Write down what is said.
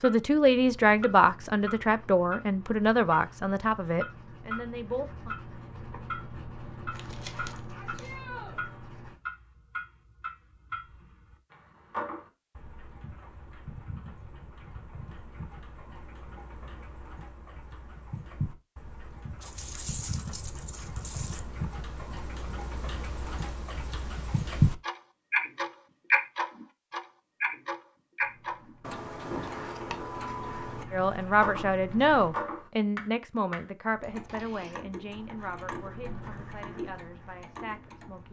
So the two ladies dragged a box under the trap door and put another box on the top of it, and then they both and Robert shouted, "No!" And next moment the carpet had sped away, and Jane and Robert were hid on the side of the others by a stack of smoky